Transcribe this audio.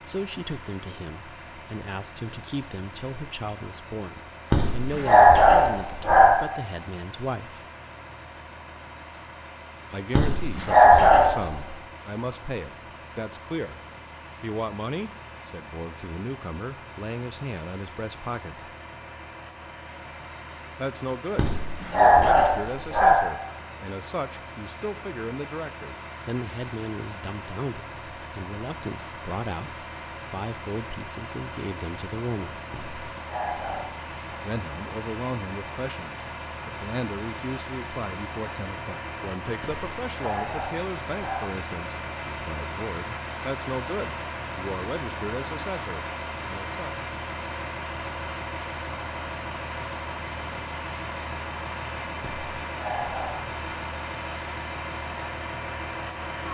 So she took them to him, and asked him to keep them till her child was born, and no one was present at the time but the headman's wife. I guarantee such and such a sum. I must pay it. That's clear. You want money? Said Borg to the newcomer, laying his hand on his breast pocket. That's no good. You are registered as assessor, and as such, you still figure in the directory. Then the headman was dumbfounded, and reluctantly brought out 5 gold pieces and gave them to the woman. Reynard overwhelmed him with questions. The philanderer refused to reply before 10 o'clock. One takes up a fresh loan at the tailor's bank, for instance, replied Borg. That's no good. You are registered as assessor, and as such...